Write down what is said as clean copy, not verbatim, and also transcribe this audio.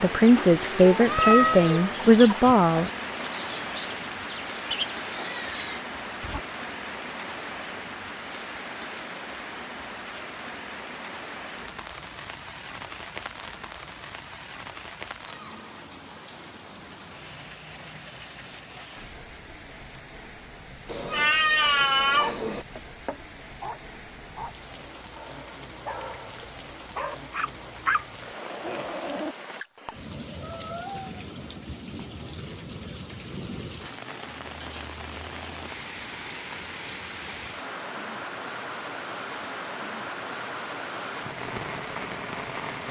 The prince's favorite plaything was a ball.